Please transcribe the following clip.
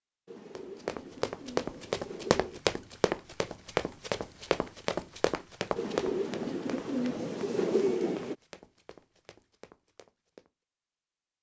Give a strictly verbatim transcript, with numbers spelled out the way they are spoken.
(no speech)